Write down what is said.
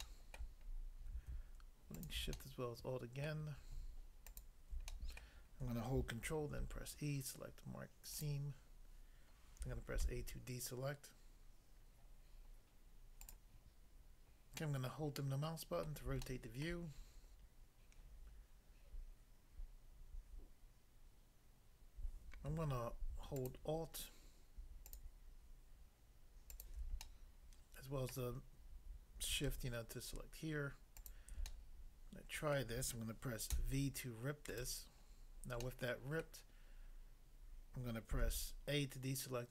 Holding Shift as well as Alt again. I'm going to hold Control, then press E, select Mark Seam. I'm going to press A to deselect. Okay, I'm going to hold the mouse button to rotate the view. I'm going to hold Alt as well as the Shift, to select here. I'm going to try this. I'm going to press V to rip this. Now with that ripped, I'm going to press A to deselect